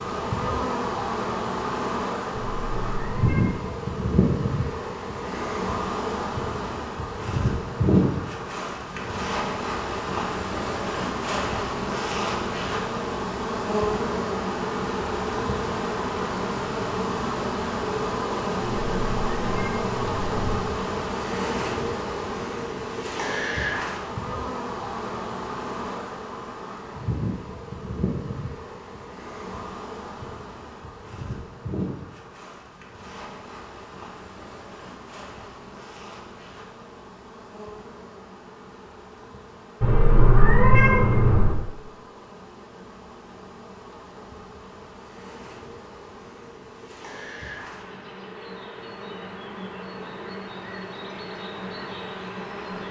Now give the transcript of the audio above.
(no speech)